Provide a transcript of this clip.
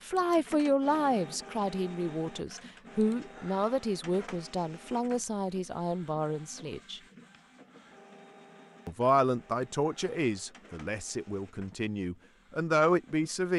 "Fly for your lives!" cried Henry Waters, who, now that his work was done, flung aside his iron bar and sledge. "The more violent thy torture is, the less it will continue, and though it be severe,